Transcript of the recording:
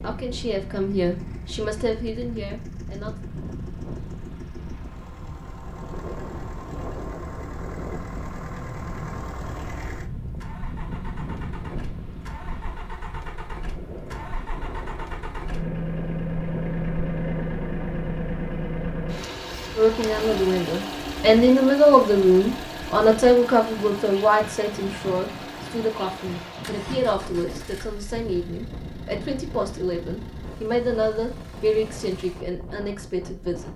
How can she have come here? She must have hidden here and not... Looking under the window. And in the middle of the room, on a table covered with a white satin shroud, stood a coffin. It appeared afterwards that on the same evening, at 11:20, he made another very eccentric and unexpected visit.